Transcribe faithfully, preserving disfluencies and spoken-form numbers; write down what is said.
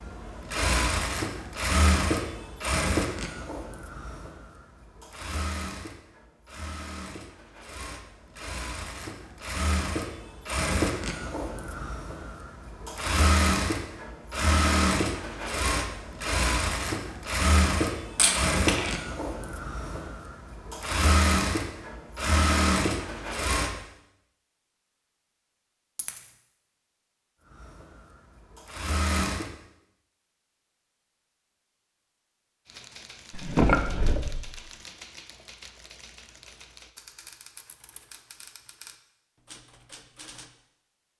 (no speech)